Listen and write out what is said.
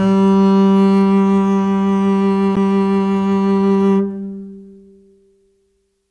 (no speech)